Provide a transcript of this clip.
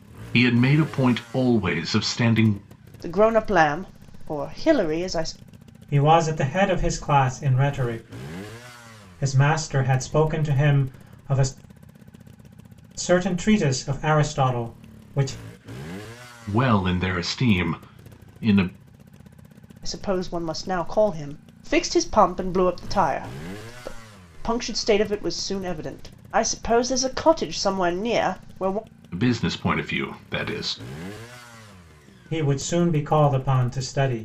He had made a point always of standing... The grown-up lamb, or Hilary as I... He was at the head of his class in rhetoric. His master had spoken to him of a certain treatise of Aristotle, which... well in their esteem, in a... I suppose one must now call him, fixed his pump and blew up the tire. The punctured state of it was soon evident. I suppose there's a cottage somewhere near, where one... A business point of view, that is. He would soon be called upon to study.